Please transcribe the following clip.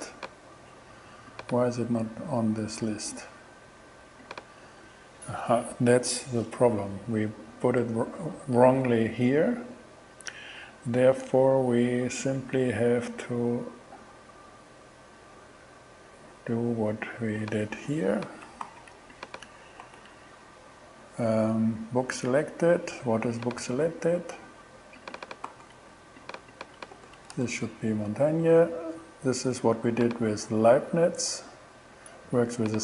Why is it not on this list? That's the problem. We put it wrongly here. Therefore, we simply have to do what we did here. Book selected. What is book selected? This should be Montaigne. This is what we did with Leibniz. Works with the